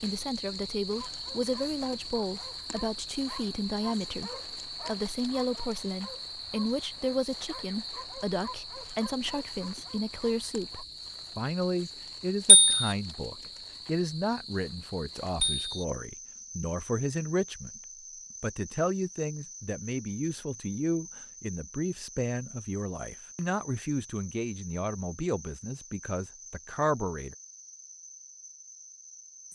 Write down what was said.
In the center of the table was a very large bowl, about 2 feet in diameter, of the same yellow porcelain, in which there was a chicken, a duck, and some shark fins in a clear soup. Finally, it is a kind book. It is not written for its author's glory, nor for his enrichment, but to tell you things that may be useful to you in the brief span of your life. Do not refuse to engage in the automobile business because the carburetor